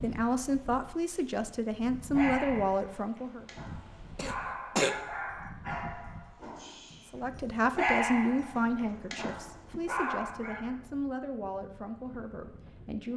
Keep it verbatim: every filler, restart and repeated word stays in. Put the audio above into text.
Then Allison thoughtfully suggested a handsome leather wallet for Uncle Herb. Selected half a dozen new fine handkerchiefs. Please suggested a handsome leather wallet for Uncle Herbert, and Julie